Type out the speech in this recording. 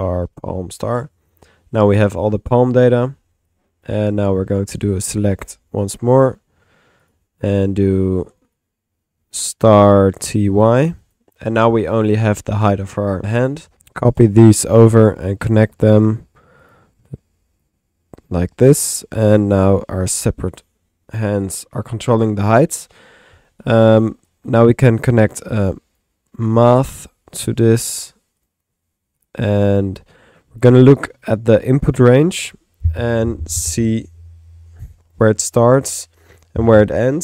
our Palm star. Now we have all the Palm data, and now we're going to do a select once more and do star ty, and now we only have the height of our hand. Copy these over and connect them like this, and now our separate hands are controlling the heights. Now we can connect math to this, and we're going to look at the input range and see where it starts and where it ends.